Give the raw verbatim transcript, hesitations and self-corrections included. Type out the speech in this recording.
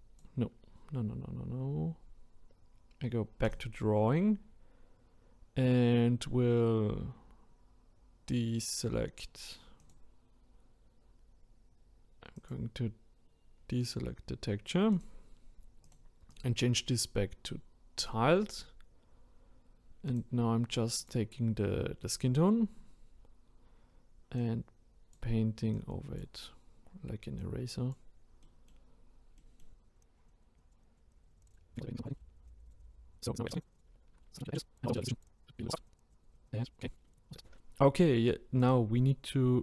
No, no, no, no, no, no. I go back to drawing and will deselect. I'm going to deselect the texture and change this back to tiled. And now I'm just taking the, the skin tone and painting over it like an eraser. Okay, yeah, now we need to